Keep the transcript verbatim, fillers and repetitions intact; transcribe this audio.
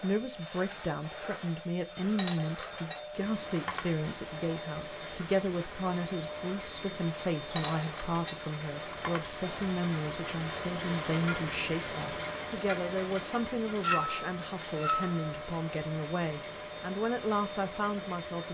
Nervous breakdown threatened me at any moment. The ghastly experience at the gatehouse, together with Carnetta's grief-stricken face when I had parted from her, were obsessing memories which I sought in vain to shake off. Together there was something of a rush and hustle attendant upon getting away, and when at last I found myself